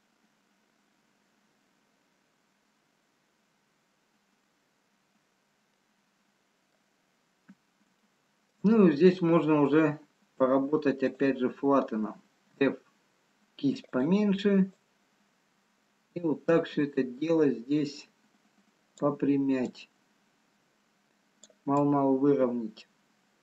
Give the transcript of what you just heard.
Ну, здесь можно уже поработать опять же флаттеном. F, кисть поменьше. И вот так все это дело здесь попрямять. Мало-мало выровнять.